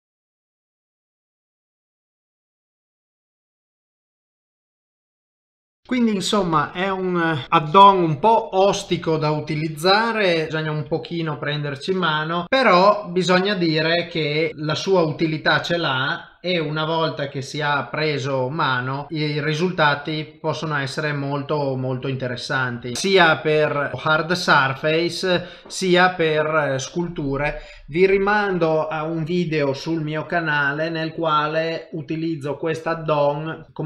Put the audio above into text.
Quindi insomma è un add-on un po' ostico da utilizzare, bisogna un pochino prenderci in mano, però bisogna dire che la sua utilità ce l'ha e una volta che si ha preso mano i risultati possono essere molto interessanti, sia per hard surface sia per sculture. Vi rimando a un video sul mio canale nel quale utilizzo questo add-on